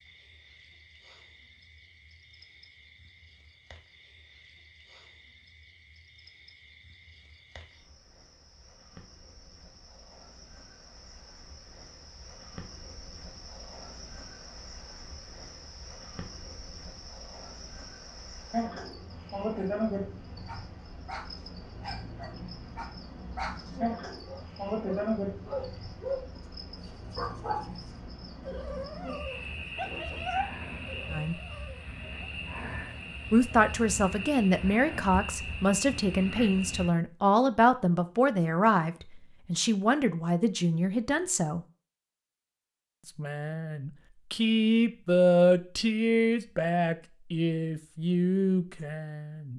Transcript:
Ruth thought to herself again that Mary Cox must have taken pains to learn all about them before they arrived, and she wondered why the junior had done so. Man, keep the tears back if you can.